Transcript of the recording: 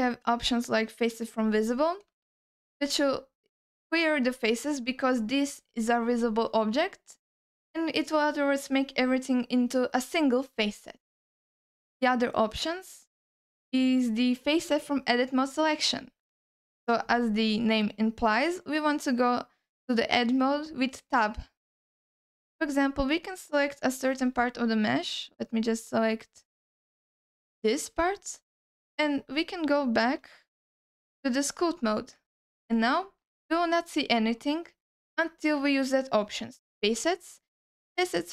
have options like faces from visible, which will clear the faces because this is a visible object, and it will afterwards make everything into a single face set. The other options is the face set from edit mode selection. So as the name implies, we want to go to the edit mode with tab. For example, we can select a certain part of the mesh. Let me just select this part, and we can go back to the sculpt mode. And now we will not see anything until we use that option. Face sets